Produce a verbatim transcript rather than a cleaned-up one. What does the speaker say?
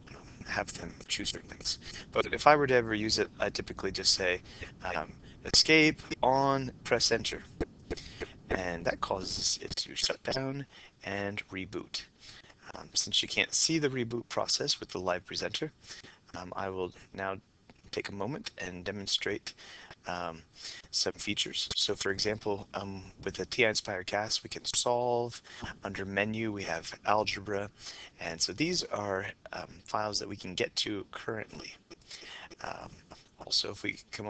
have them choose certain things. But if I were to ever use it, I typically just say um, escape on, press enter. And that causes it to shut down and reboot. Um, since you can't see the reboot process with the live presenter, um, I will now take a moment and demonstrate um, some features. So for example, um, with the T I-inspired cast, we can solve. Under menu, we have algebra. And so these are um, files that we can get to currently. Um, also, if we come